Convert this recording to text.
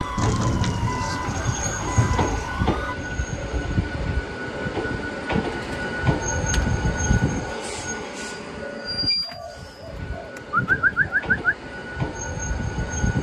(no speech)